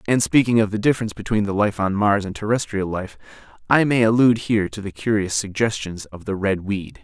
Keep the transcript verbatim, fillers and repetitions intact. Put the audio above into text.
And speaking of the difference between the life on Mars and terrestrial life, I may allude here to the curious suggestions of the red weed.